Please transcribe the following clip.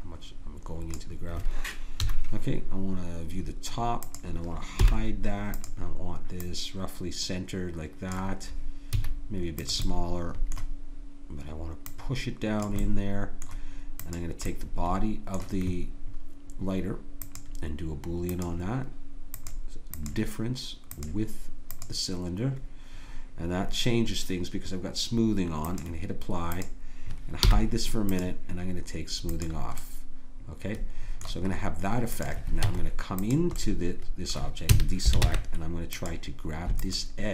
how much I'm going into the ground. Okay, I want to view the top and I want to hide that. I want this roughly centered like that, maybe a bit smaller, but I want to push it down in there. And I'm going to take the body of the lighter and do a Boolean on that. Difference with the cylinder. And that changes things because I've got smoothing on. I'm going to hit apply and hide this for a minute, and I'm going to take smoothing off. Okay, so I'm going to have that effect. Now I'm going to come into this object and deselect, and I'm going to try to grab this edge